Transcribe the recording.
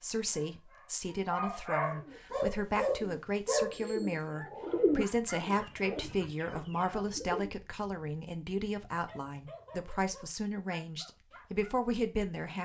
Circe, seated on a throne, with her back to a great circular mirror, presents a half-draped figure of marvelous delicate coloring and beauty of outline. The price was soon arranged, and before we had been there half